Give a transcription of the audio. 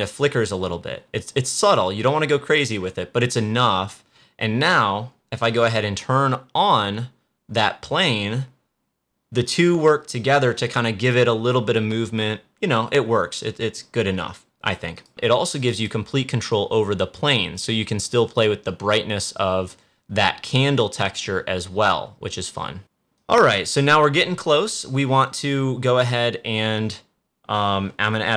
It flickers a little bit. It's subtle. You don't want to go crazy with it, but it's enough. And now, if I go ahead and turn on that plane, the two work together to kind of give it a little bit of movement. You know, it works. It's good enough, I think. It also gives you complete control over the plane, so you can still play with the brightness of that candle texture as well, which is fun. All right, so now we're getting close. We want to go ahead and I'm gonna add